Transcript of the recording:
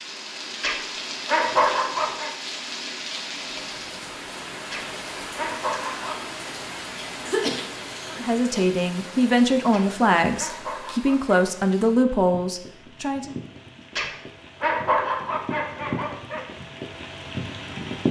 Hesitating, he ventured on the flags, keeping close under the loopholes, trying to...